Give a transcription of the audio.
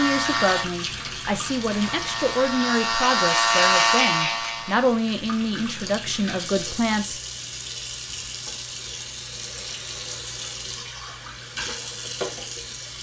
years of gardening, I see what an extraordinary progress there has been, not only in the introduction of good plants,